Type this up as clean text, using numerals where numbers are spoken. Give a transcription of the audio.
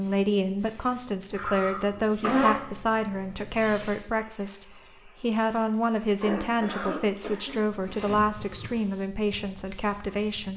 lady in; but Constance declared that though he sat beside her and took care of her at breakfast, he had one of his intangible fits which drove her to the last extreme of impatience and captivation.